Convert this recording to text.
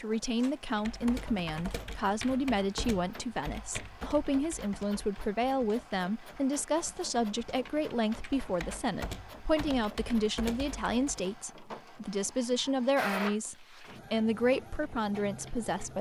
To retain the Count in the command, Cosimo de' Medici went to Venice, hoping his influence would prevail with them, and discussed the subject at great length before the Senate, pointing out the condition of the Italian states, the disposition of their armies, and the great preponderance possessed by